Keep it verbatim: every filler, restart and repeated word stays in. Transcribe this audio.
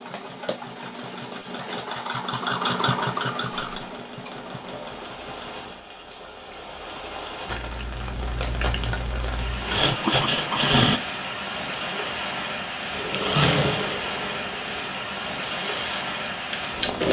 (no speech)